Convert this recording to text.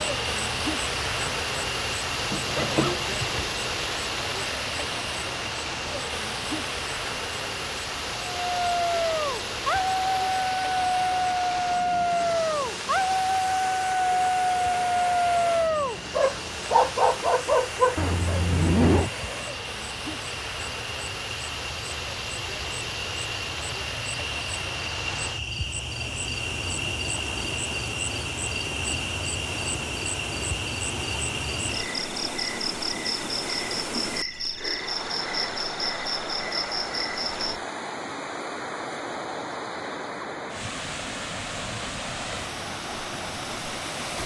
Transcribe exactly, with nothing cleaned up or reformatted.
(no speech)